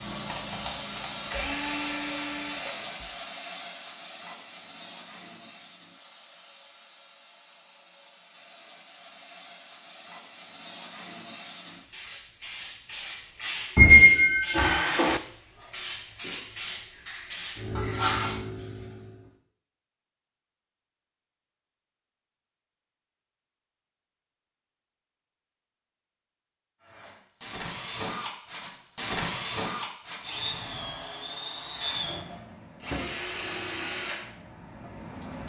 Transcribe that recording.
(no speech)